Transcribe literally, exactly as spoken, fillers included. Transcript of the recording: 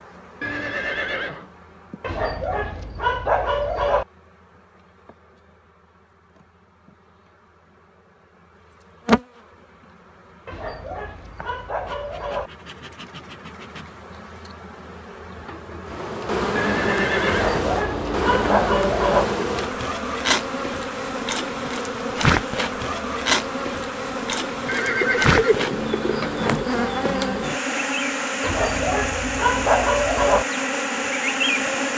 (no speech)